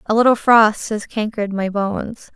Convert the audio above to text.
A little frost has cankered my bones.